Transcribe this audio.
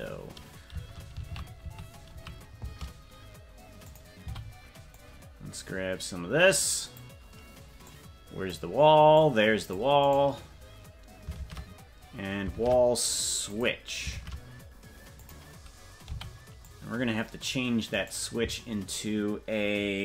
So let's grab some of this. Where's the wall? There's the wall. And wall switch. And we're going to have to change that switch into a